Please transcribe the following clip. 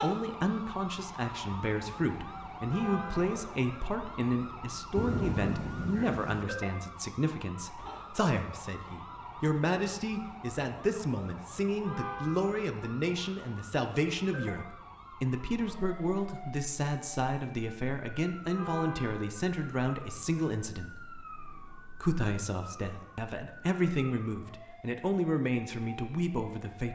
only unconscious action bears fruit, and he who plays a part in an historic event never understands its significance. Sire, said he, your Majesty is at this moment singing the glory of the nation and the salvation of Europe. In the Petersburg world, this sad side of the affair again involuntarily centered round a single incident. Kutaisov's death. I've had everything removed, and it only remains for me to weep over the fate